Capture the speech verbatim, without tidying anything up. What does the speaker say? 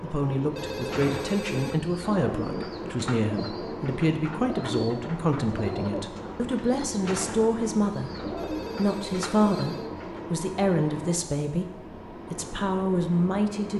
The pony looked with great attention into a fire plug which was near him, and appeared to be quite absorbed in contemplating it. To bless and restore his mother, not his father, was the errand of this baby. Its power was mighty to